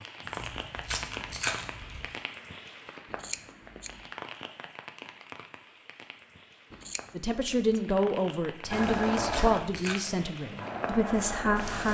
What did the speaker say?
The temperature didn't go over 10 degrees, 12 degrees centigrade. With this hot